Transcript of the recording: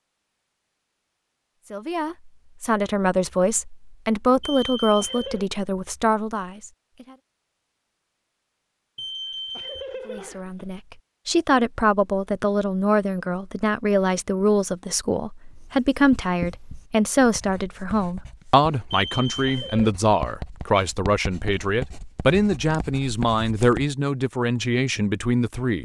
"Sylvia," sounded her mother's voice, and both the little girls looked at each other with startled eyes. It had a lace around the neck. She thought it probable that the little northern girl did not realize the rules of the school, had become tired, and so started for home. "God, my country, and the Tsar," cries the Russian patriot. But in the Japanese mind there is no differentiation between the three.